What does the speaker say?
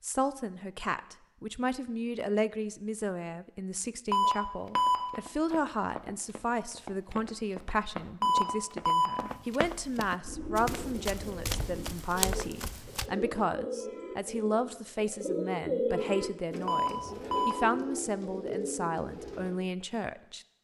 Sultan, her cat, which might have mewed Allegri's Miserere in the Sixtine Chapel, had filled her heart and sufficed for the quantity of passion which existed in her. He went to Mass rather from gentleness than from piety, and because, as he loved the faces of men but hated their noise, he found them assembled and silent only in church.